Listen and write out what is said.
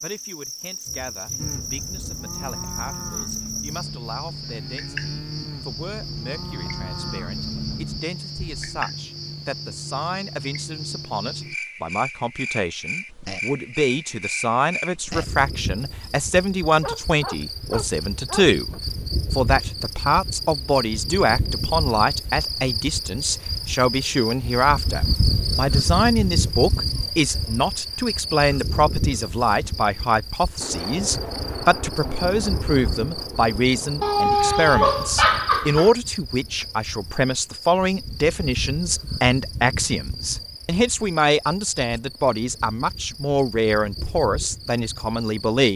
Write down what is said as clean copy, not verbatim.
But if you would hence gather bigness of metallic particles, you must allow for their density. For were Mercury transparent, its density is such that the sine of incidence upon it, by my computation, would be to the sine of its refraction as 71:20, or 7:2. For that the parts of bodies do act upon light at a distance shall be shewn hereafter. My design in this book is not to explain the properties of light by hypotheses, but to propose and prove them by reason and experiments, in order to which I shall premise the following definitions and axioms. And hence we may understand that bodies are much more rare and porous than is commonly believed.